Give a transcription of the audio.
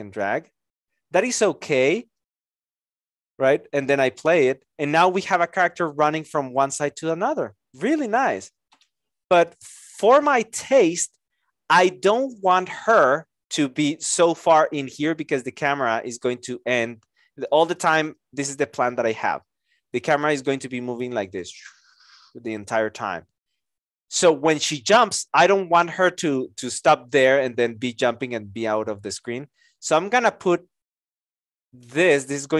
and drag. That is okay, right? And then I play it. And now we have a character running from one side to another. Really nice. But for my taste, I don't want her to be so far in here because the camera is going to end all the time. This is the plan that I have. The camera is going to be moving like this the entire time. So when she jumps, I don't want her to stop there and then be jumping and be out of the screen. So I'm going to put this is going